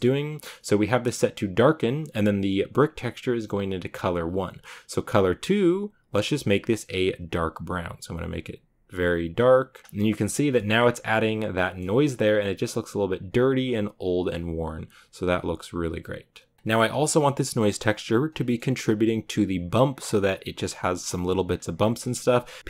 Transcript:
doing. So we have this set to darken, and then the brick texture is going into color 1. So color 2, let's just make this a dark brown. So I'm going to make it very dark, and you can see that now it's adding that noise there, and it just looks a little bit dirty and old and worn. So that looks really great. Now I also want this noise texture to be contributing to the bump so that it just has some little bits of bumps and stuff.